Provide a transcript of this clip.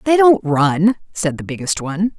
"They don't run," said the biggest one.